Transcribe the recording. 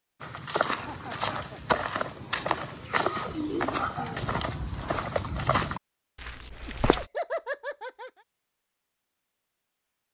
(no speech)